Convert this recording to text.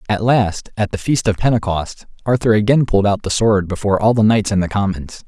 At last, at the Feast of Pentecost, Arthur again pulled out the sword before all the knights and the commons.